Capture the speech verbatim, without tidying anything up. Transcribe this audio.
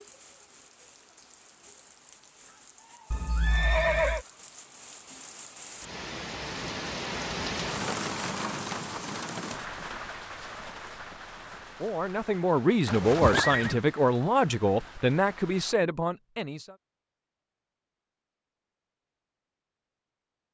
Or nothing more reasonable or scientific or logical than that could be said upon any subject.